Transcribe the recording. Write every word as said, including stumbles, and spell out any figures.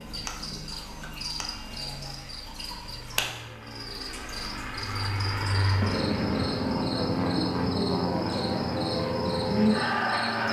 (no speech)